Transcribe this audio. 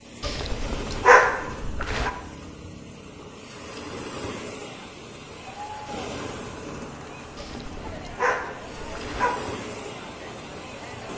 (no speech)